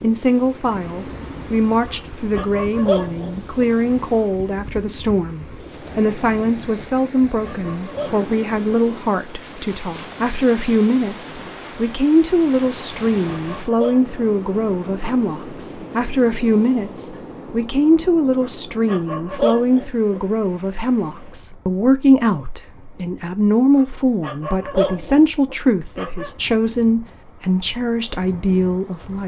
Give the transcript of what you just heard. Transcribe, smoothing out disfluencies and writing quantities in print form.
In single file, we marched through the gray morning, clearing cold after the storm, and the silence was seldom broken, for we had little heart to talk. After a few minutes, we came to a little stream flowing through a grove of hemlocks. Working out in abnormal form, but with essential truth of his chosen and cherished ideal of life.